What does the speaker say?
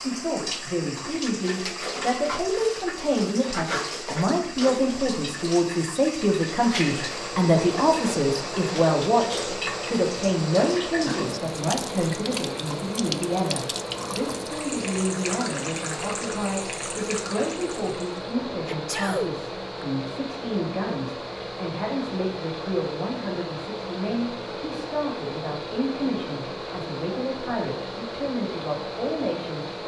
He thought very prudently that the element contained in the packet might be of importance towards the safety of the country, and that the officers, if well watched, could obtain no intelligence that might turn to the victim of Louisiana. This kind of Louisiana was occupied with a great importance in the present time, being 16 guns, and having selected a crew of 160 men, he started without any commission as a regular pirate determined to rob all nations